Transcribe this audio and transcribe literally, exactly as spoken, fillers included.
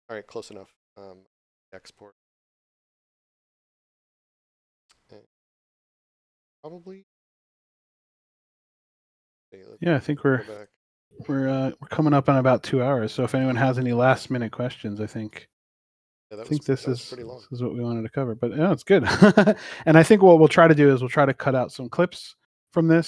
All right, close enough. Um, export. And probably. Okay, yeah, I think we're we're uh, we're coming up on about two hours. So if anyone has any last minute questions, I think. Yeah, that I think was, this, is, this is what we wanted to cover, but yeah, it's good. And I think what we'll try to do is we'll try to cut out some clips from this